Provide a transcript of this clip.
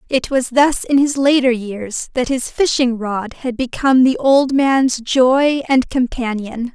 It was thus in his later years that his fishing rod had become the old man's joy and companion.